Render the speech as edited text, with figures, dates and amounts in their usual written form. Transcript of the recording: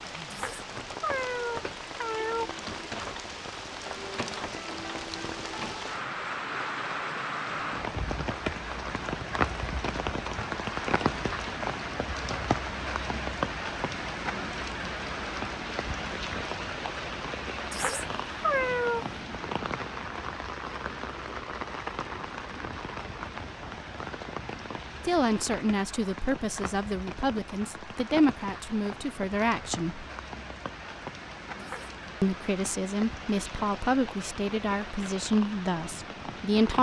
Still uncertain as to the purposes of the Republicans, the Democrats moved to further action. In the criticism, Ms. Paul publicly stated our position thus: the